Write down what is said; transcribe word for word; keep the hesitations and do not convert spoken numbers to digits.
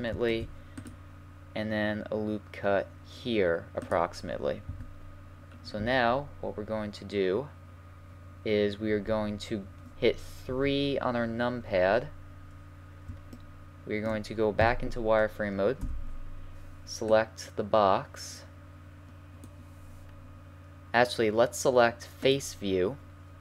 approximately, and then a loop cut here approximately. So now what we're going to do is we are going to hit three on our numpad. We're going to go back into wireframe mode, select the box. Actually, let's select face view,